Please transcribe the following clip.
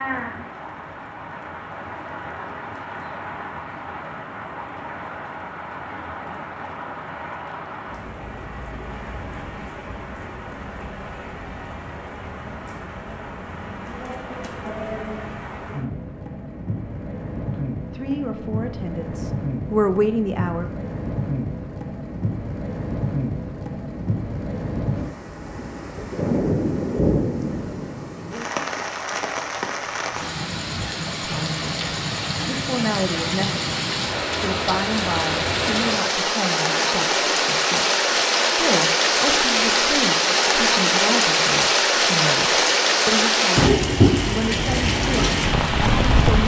3 or 4 attendants who are awaiting the hour. This formality is necessary, so that by and by he may not pretend to have checked and checked. Still, Oakley was pleased to keep him driving for it, he noticed, but he was happy, and when the train stood, Adam so